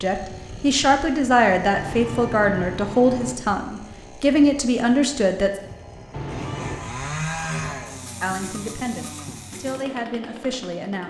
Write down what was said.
he sharply desired that faithful gardener to hold his tongue, giving it to be understood that Allington dependent till they had been officially announced.